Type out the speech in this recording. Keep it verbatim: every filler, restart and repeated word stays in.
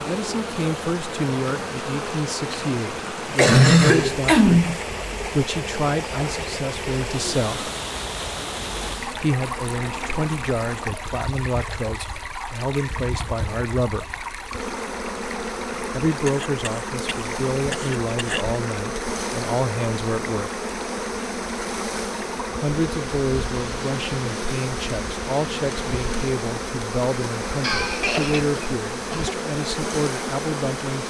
Edison came first to New York in eighteen sixty-eight with a British factory, which he tried unsuccessfully to sell. He had arranged twenty jars with platinum electrodes held in place by hard rubber. Every broker's office was brilliantly lighted all night, and all hands were at work. Hundreds of boys were rushing and paying checks, all checks being payable to Belden and Company. The waiter appeared. Mister Edison ordered apple dumplings